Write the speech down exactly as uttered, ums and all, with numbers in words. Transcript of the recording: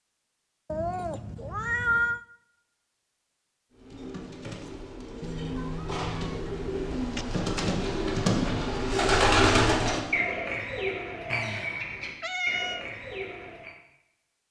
(no speech)